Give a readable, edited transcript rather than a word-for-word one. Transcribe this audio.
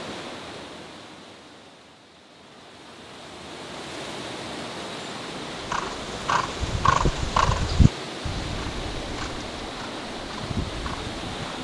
(no speech)